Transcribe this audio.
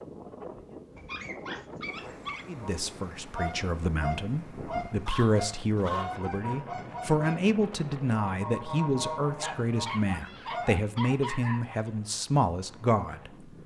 This first preacher of the mountain, the purest hero of liberty, for unable to deny that he was earth's greatest man, they have made of him heaven's smallest god.